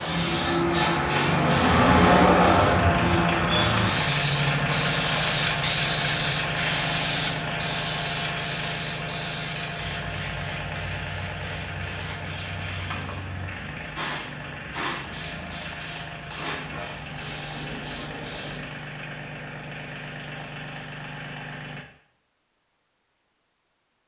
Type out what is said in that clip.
(no speech)